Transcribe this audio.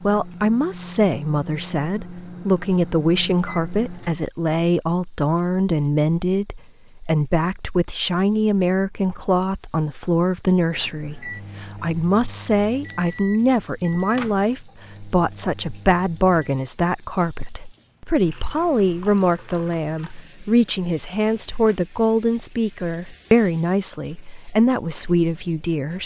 "Well, I must say," Mother said, looking at the wishing carpet as it lay all darned and mended and backed with shiny American cloth on the floor of the nursery, "I must say I've never in my life bought such a bad bargain as that carpet." "Pretty Polly," remarked the Lamb, reaching his hands toward the golden speaker. "Very nicely, and that was sweet of you, dears.